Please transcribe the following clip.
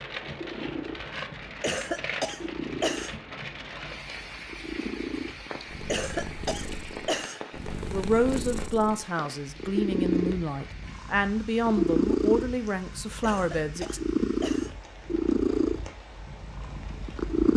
were rows of glass houses gleaming in the moonlight, and beyond them orderly ranks of flower beds